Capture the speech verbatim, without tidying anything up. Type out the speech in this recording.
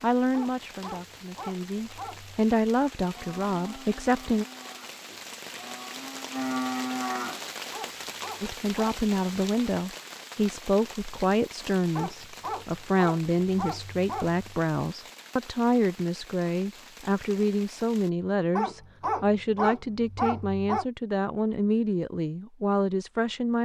I learned much from Doctor Mackenzie, and I love Doctor Rob, excepting and dropped him out of the window. He spoke with quiet sternness, a frown bending his straight black brows. "Not tired, Miss Grey. After reading so many letters, I should like to dictate my answer to that one immediately, while it is fresh in my